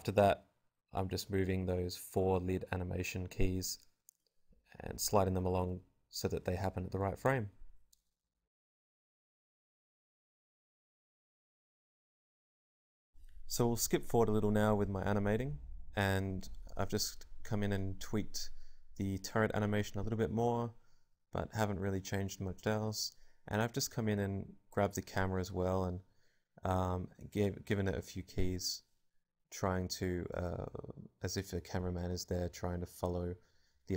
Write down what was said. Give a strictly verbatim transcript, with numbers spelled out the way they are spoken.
After that, I'm just moving those four lid animation keys and sliding them along so that they happen at the right frame. So we'll skip forward a little now with my animating, and I've just come in and tweaked the turret animation a little bit more, but haven't really changed much else. And I've just come in and grabbed the camera as well and um, gave, given it a few keys, trying to, uh, as if a cameraman is there trying to follow the